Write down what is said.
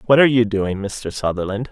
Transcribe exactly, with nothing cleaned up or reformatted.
What are you doing, Mister Sutherland?